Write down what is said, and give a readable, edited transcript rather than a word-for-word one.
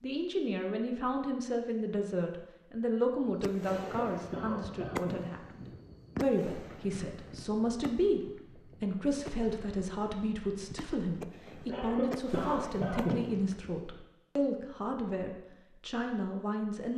The engineer, when he found himself in the desert and the locomotive without cars, understood what had happened. "Very well," he said, "so must it be." And Chris felt that his heartbeat would stifle him. It pounded so fast and thickly in his throat. Silk, hardware, china, wines, and